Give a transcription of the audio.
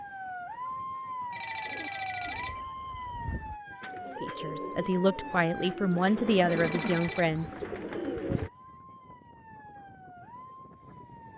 Features as he looked quietly from one to the other of his young friends.